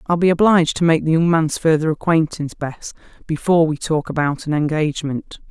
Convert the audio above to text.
I'll be obliged to make the young man's further acquaintance, Bess, before we talk about an engagement.